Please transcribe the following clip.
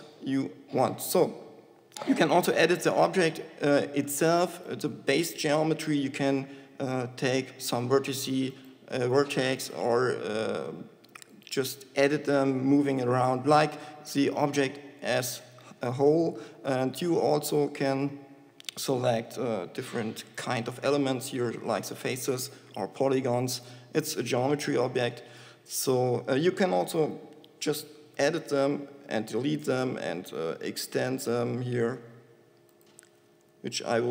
you want. So you can also edit the object itself, the base geometry. You can take some vertex or just edit them, moving around like the object as a whole. And you also can select different kind of elements here, like the faces or polygons. It's a geometry object. So you can also just edit them and delete them and extend them here, which I will